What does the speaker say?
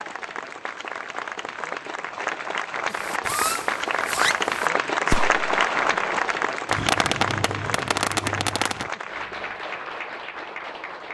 (no speech)